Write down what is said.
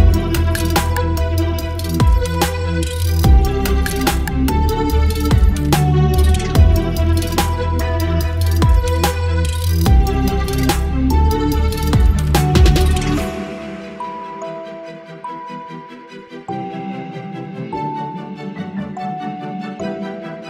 (no speech)